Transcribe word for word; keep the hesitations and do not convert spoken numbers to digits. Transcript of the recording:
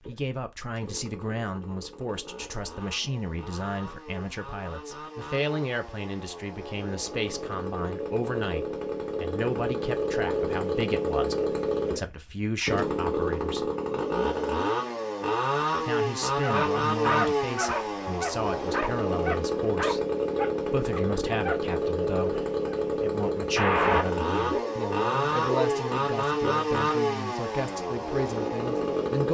He gave up trying to see the ground and was forced to trust the machinery designed for amateur pilots. The failing airplane industry became the Space Combine overnight, and nobody kept track of how big it was, except a few sharp operators. Now his spin brought him around to face it, and he saw it was paralleling his course. Both of you must have it, Captain, though it won't mature for another year. Yeah, everlastingly gossiping, banking, and sarcastically praising things, then go